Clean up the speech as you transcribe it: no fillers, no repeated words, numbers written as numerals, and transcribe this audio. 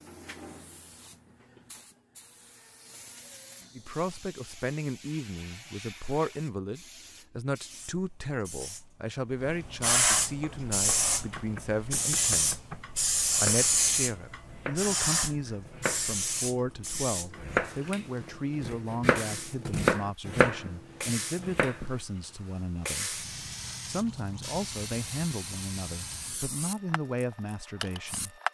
The prospect of spending an evening with a poor invalid is not too terrible. I shall be very charmed to see you tonight between 7 and 10. Annette Scherer. In little companies of from 4 to 12, they went where trees or long grass hid them from observation and exhibited their persons to one another. Sometimes also they handled one another, but not in the way of masturbation.